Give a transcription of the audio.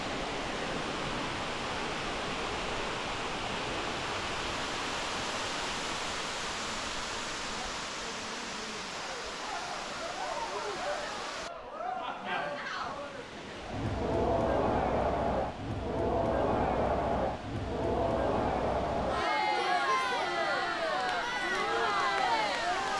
(no speech)